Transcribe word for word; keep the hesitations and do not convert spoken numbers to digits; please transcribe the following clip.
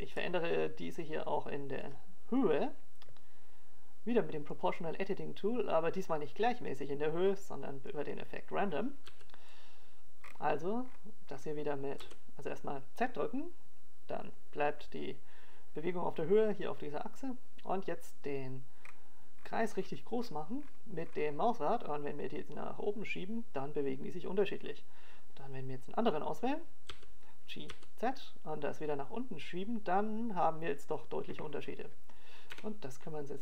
Ich verändere diese hier auch in der Höhe. Wieder mit dem Proportional Editing Tool, aber diesmal nicht gleichmäßig in der Höhe, sondern über den Effekt Random. Also das hier wieder mit, also erstmal Z drücken, dann bleibt die Bewegung auf der Höhe hier auf dieser Achse und jetzt den Kreis richtig groß machen mit dem Mausrad und wenn wir die jetzt nach oben schieben, dann bewegen die sich unterschiedlich. Dann wenn wir jetzt einen anderen auswählen, G Z und das wieder nach unten schieben, dann haben wir jetzt doch deutliche Unterschiede. Und das können wir uns jetzt